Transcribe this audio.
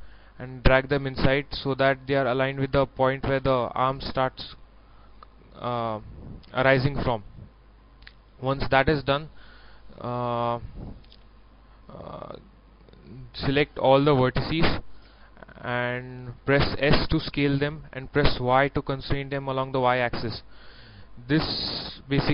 and drag them inside so that they are aligned with the point where the arm starts arising from. Once that is done, select all the vertices and press S to scale them and press Y to constrain them along the Y axis. This basically